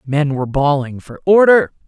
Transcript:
Men were bawling for order.